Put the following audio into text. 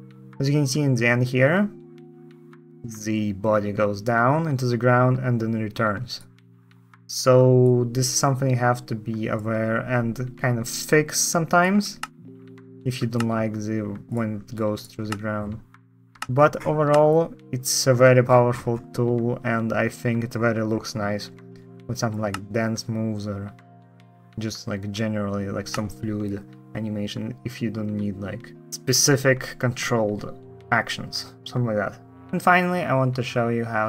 As you can see in the end here, the body goes down into the ground and then returns. So this is something you have to be aware and kind of fix sometimes if you don't like when it goes through the ground. But overall, it's a very powerful tool, and I think it very looks nice with something like dance moves or just like generally like some fluid animation if you don't need like specific controlled actions, something like that. And finally, I want to show you how